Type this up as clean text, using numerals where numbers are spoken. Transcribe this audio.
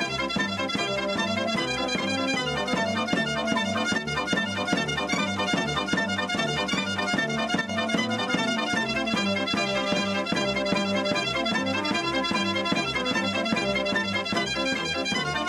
(no speech)